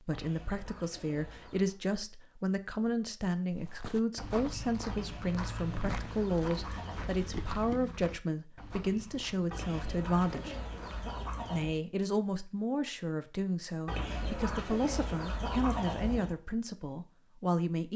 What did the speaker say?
But in the practical sphere it is just when the common understanding excludes all sensible springs from practical laws that its power of judgment begins to show itself to advantage. Nay, it is almost more sure of doing so, because the philosopher cannot have any other principle, while he may